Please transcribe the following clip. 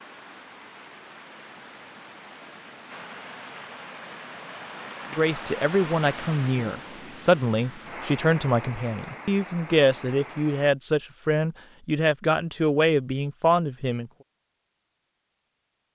Grace to everyone I come near. Suddenly, she turned to my companion. You can guess that if you'd had such a friend, you'd have gotten to a way of being fond of him and